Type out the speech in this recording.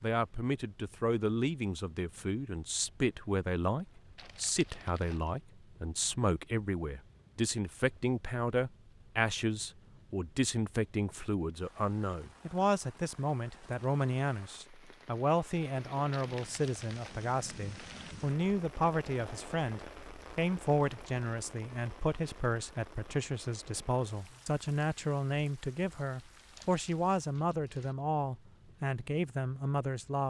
They are permitted to throw the leavings of their food and spit where they like, sit how they like, and smoke everywhere. Disinfecting powder, ashes, or disinfecting fluids are unknown. It was at this moment that Romanianus, a wealthy and honorable citizen of Tagaste, who knew the poverty of his friend, came forward generously and put his purse at Patricius's disposal. Such a natural name to give her, for she was a mother to them all, and gave them a mother's love.